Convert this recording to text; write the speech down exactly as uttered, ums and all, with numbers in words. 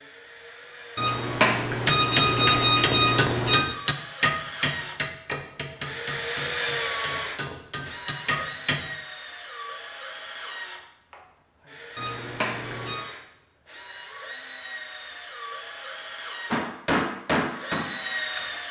(no speech)